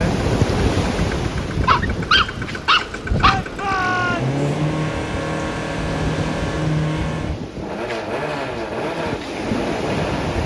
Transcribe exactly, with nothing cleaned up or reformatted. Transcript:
(no speech)